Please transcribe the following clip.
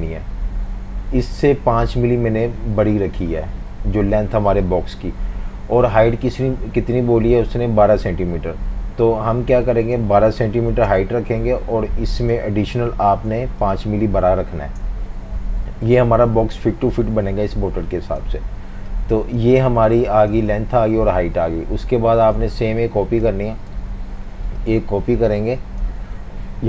है। इससे 5 मिली मैंने बड़ी रखी है जो लेंथ हमारे बॉक्स की, और हाइट कितनी बोली है उसने 12 सेंटीमीटर। तो हम क्या करेंगे 12 सेंटीमीटर हाइट रखेंगे और इसमें एडिशनल आपने 5 मिली बड़ा रखना है। ये हमारा बॉक्स फिट टू फिट बनेगा इस बोतल के हिसाब से। तो ये हमारी आ गई, लेंथ आ गई और हाइट आ गई। उसके बाद आपने सेम एक कॉपी करनी है, एक कॉपी करेंगे